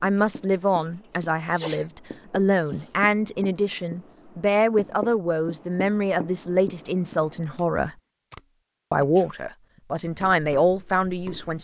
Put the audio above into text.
I must live on, as I have lived, alone, and, in addition, bear with other woes the memory of this latest insult and horror. By water, but in time they all found a use when